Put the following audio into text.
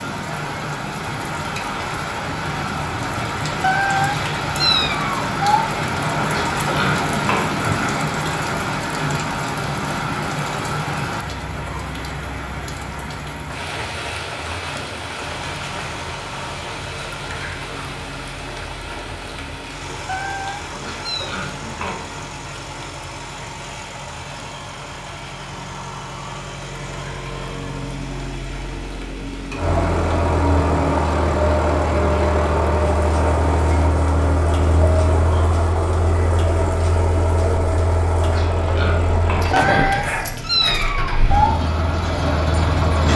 (no speech)